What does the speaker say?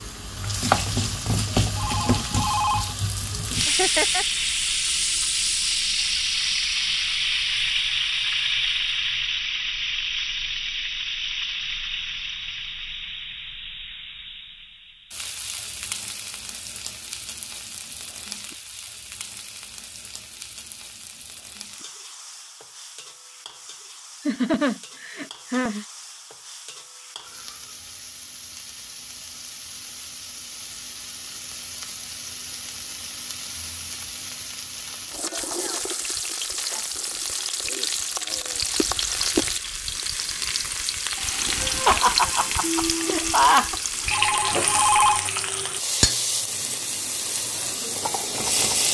(no speech)